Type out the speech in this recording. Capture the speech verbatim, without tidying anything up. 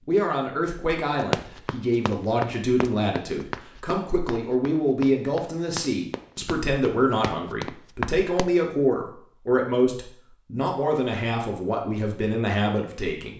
"We are on Earthquake Island." He gave the longitude and latitude. "Come quickly or we will be engulfed in the sea. Let's pretend that we're not hungry, but take only a quarter, or at most, not more than a half of what we have been in the habit of taking.